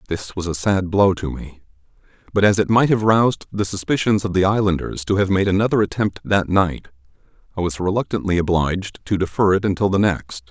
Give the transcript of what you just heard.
This was a sad blow to me. But as it might have roused the suspicions of the islanders to have made another attempt that night, I was reluctantly obliged to defer it until the next.